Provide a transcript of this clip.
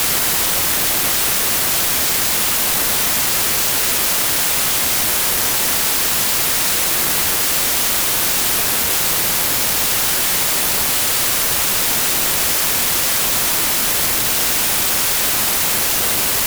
(no speech)